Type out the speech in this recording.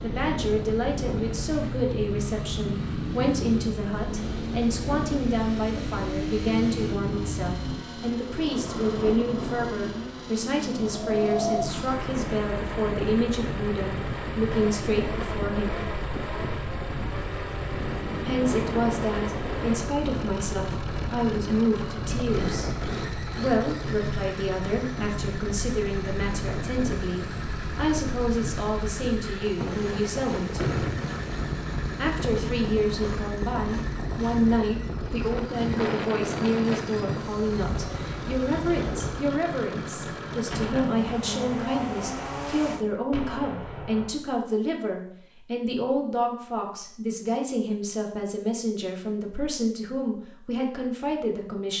The badger, delighted with so good a reception, went into the hut, and squatting down by the fire began to warm itself, and the priest, with renewed fervour, recited his prayers and struck his bell before the image of Buddha, looking straight before him. Hence it was that, in spite of myself, I was moved to tears. "Well," replied the other, after considering the matter attentively, "I suppose it's all the same to you who you sell them to." After 3 years had gone by, one night the old man heard a voice near his door calling out, "Your Reverence! Your Reverence! Those to whom I had shown kindness killed their own cub, and took out the liver!" And the old dog fox, disguising himself as a messenger from the person to whom we had confided the commission,